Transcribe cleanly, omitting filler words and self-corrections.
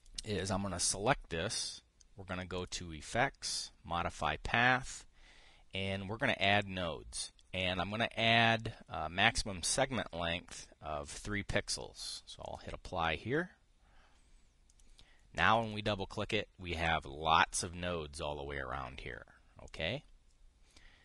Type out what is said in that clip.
is I'm going to select this. We're going to go to Effects, Modify Path, and we're going to add nodes. And I'm going to add a maximum segment length of 3 pixels. So I'll hit Apply here. Now when we double click it, we have lots of nodes all the way around here. Okay?